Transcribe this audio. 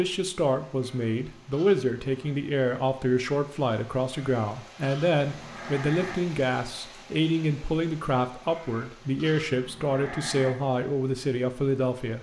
Vicious start was made, the Wizard taking the air after a short flight across the ground, and then, with the lifting gas aiding in pulling the craft upward, the airship started to sail high over the city of Philadelphia.